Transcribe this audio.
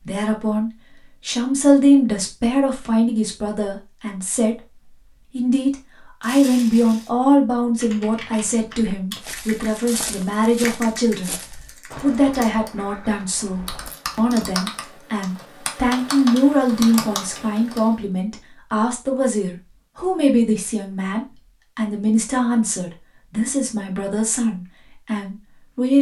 Thereupon Shams al-Din despaired of finding his brother and said, "Indeed, I went beyond all bounds in what I said to him with reference to the marriage of our children. Would that I had not done so. Honor them," and thanking Nur al-Din for his kind compliment, asked the Wazir, "Who may be this young man?" And the minister answered, "This is my brother's son," and